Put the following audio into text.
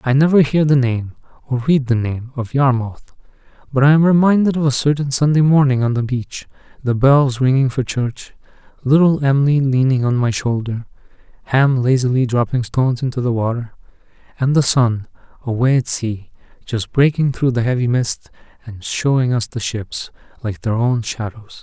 I never hear the name or read the name of Yarmouth, but I am reminded of a certain Sunday morning on the beach, the bells ringing for church, little Emily leaning on my shoulder, Ham lazily dropping stones into the water, and the sun, away at sea, just breaking through the heavy mist and showing us the ships like their own shadows.